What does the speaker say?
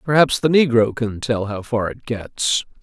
Perhaps the Negro can tell how far it gets.